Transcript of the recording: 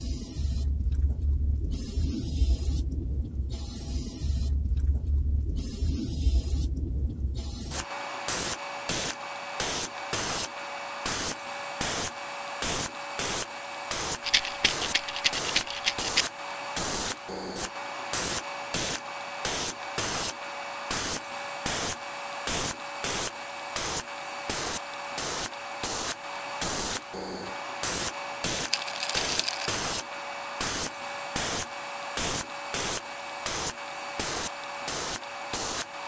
(no speech)